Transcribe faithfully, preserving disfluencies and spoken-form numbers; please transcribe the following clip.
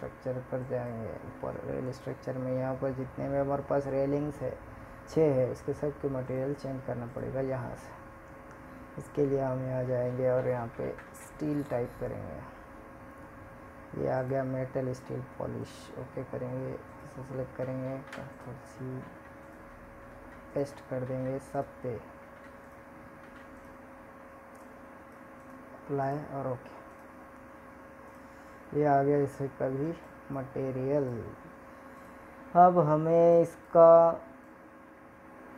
Structure पर जाएंगे। ऊपर रेल स्ट्रक्चर में यहाँ पर जितने भी हमारे पास रेलिंग्स है छः है, इसके सब के मटेरियल चेंज करना पड़ेगा यहाँ से। इसके लिए हम यहाँ जाएंगे और यहाँ पे स्टील टाइप करेंगे। ये आ गया मेटल स्टील पॉलिश। ओके करेंगे, इसे सेलेक्ट करेंगे, कंट्रोल सी पेस्ट कर देंगे सब पे, अप्लाई और ओके। ये आ गया इसे कभी मटेरियल। अब हमें इसका